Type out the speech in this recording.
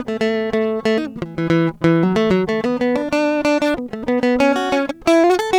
(no speech)